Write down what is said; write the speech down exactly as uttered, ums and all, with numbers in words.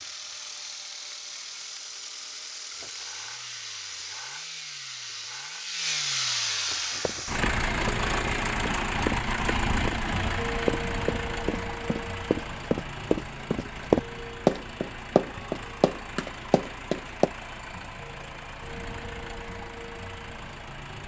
(no speech)